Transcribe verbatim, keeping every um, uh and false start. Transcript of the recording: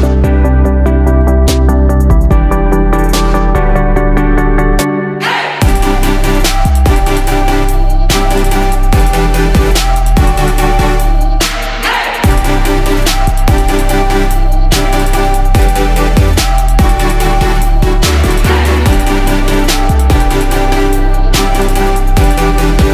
(no speech)